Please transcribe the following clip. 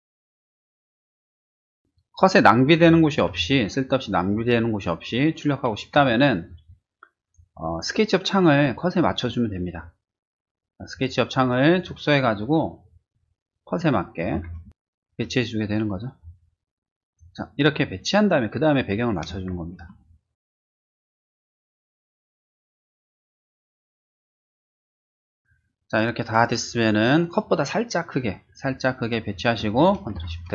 컷에 낭비되는 곳이 없이, 쓸데없이 낭비되는 곳이 없이 출력하고 싶다면은 스케치업 창을 컷에 맞춰주면 됩니다. 스케치업 창을 축소해 가지고 컷에 맞게 배치해 주게 되는 거죠. 자, 이렇게 배치한 다음에 그 다음에 배경을 맞춰주는 겁니다. 자, 이렇게 다 됐으면은 컷보다 살짝 크게 배치하시고 컨트롤 Shift